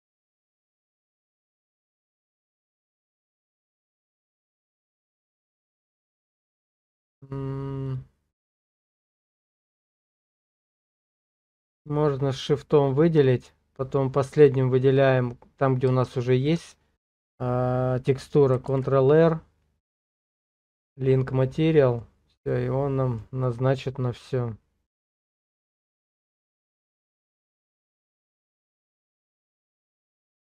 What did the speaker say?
Можно шифтом выделить, потом последним выделяем там, где у нас уже есть текстура, Ctrl-R, Link Material, все, и он нам назначит на все.